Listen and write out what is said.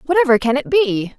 Whatever can it be?